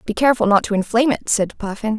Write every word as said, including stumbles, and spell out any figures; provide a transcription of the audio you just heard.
Be careful not to inflame it, said Puffin.